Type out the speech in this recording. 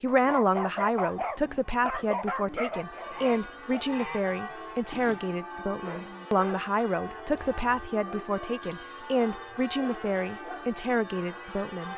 He ran along the high road, took the path he had before taken, and, reaching the ferry, interrogated the boatman. Along the high road, took the path he had before taken, and, reaching the ferry, interrogated the boatman.